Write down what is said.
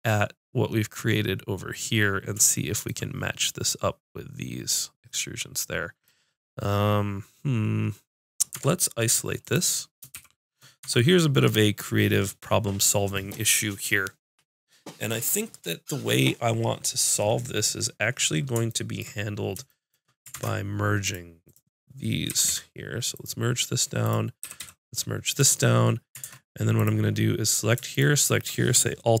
at what we've created over here and see if we can match this up with these extrusions there. Let's isolate this. So here's a bit of a creative problem-solving issue here. And I think that the way I want to solve this is actually going to be handled by merging these here. So let's merge this down. Let's merge this down. And then what I'm going to do is select here, say Alt